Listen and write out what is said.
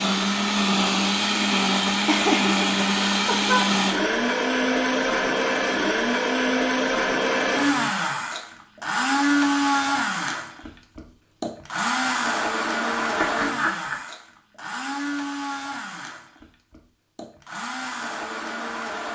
(no speech)